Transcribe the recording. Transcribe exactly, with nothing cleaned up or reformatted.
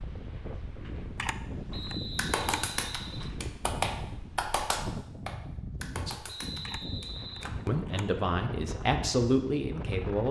And Divine is absolutely incapable